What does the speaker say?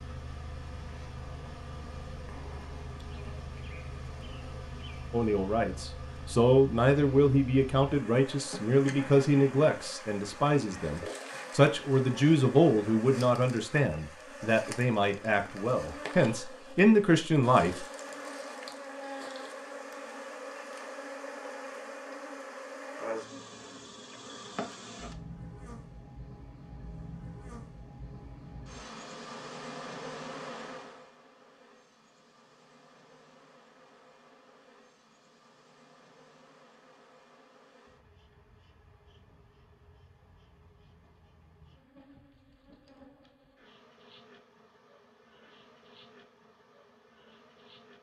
Oneal writes, "So neither will he be accounted righteous merely because he neglects and despises them. Such were the Jews of old who would not understand, that they might act well. Hence, in the Christian life,